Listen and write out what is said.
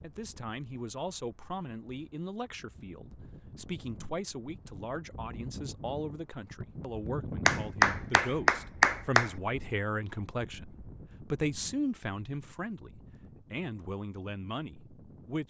At this time, he was also prominently in the lecture field, speaking twice a week to large audiences all over the country. Fellow workmen called him the Ghost from his white hair and complexion, but they soon found him friendly and willing to lend money, which